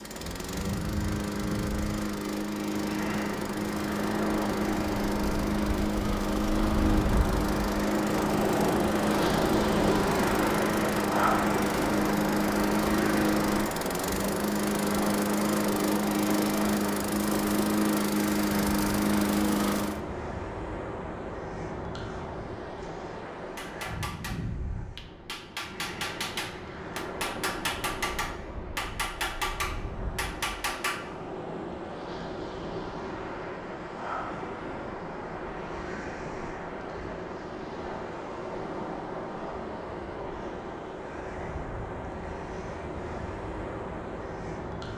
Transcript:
(no speech)